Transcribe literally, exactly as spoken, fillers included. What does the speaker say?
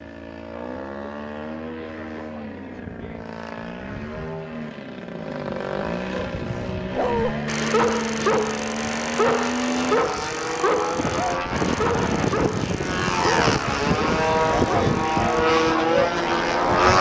(no speech)